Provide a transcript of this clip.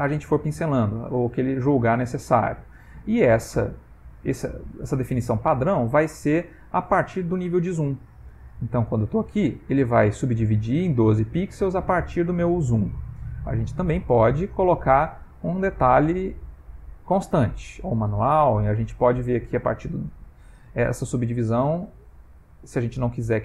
a gente for pincelando, ou que ele julgar necessário. E essa definição padrão vai ser a partir do nível de zoom. Então, quando eu estou aqui, ele vai subdividir em 12 pixels a partir do meu zoom. A gente também pode colocar um detalhe constante, ou manual, e a gente pode ver aqui a partir dessa subdivisão, se a gente não quiser